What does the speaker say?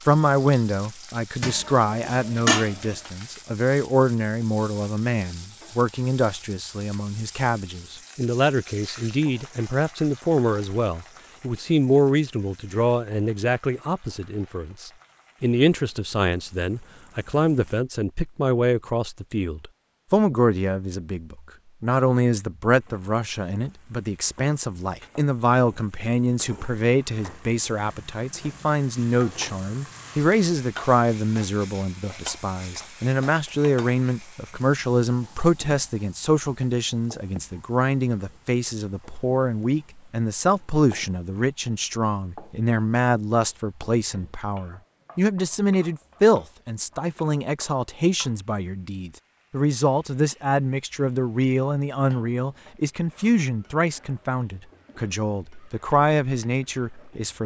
From my window I could descry, at no great distance, a very ordinary mortal of a man, working industriously among his cabbages. In the latter case, indeed, and perhaps in the former as well, it would seem more reasonable to draw an exactly opposite inference. In the interest of science, then, I climbed the fence and picked my way across the field. Foma Gordyeeff is a big book. Not only is the breadth of Russia in it, but the expanse of life. In the vile companions who purvey to his baser appetites he finds no charm. He raises the cry of the miserable and the despised, and in a masterly arraignment of commercialism protests against social conditions, against the grinding of the faces of the poor and weak, and the self-pollution of the rich and strong in their mad lust for place and power. You have disseminated filth and stifling exaltations by your deeds. The result of this admixture of the real and the unreal is confusion thrice confounded. Cajoled, the cry of his nature is for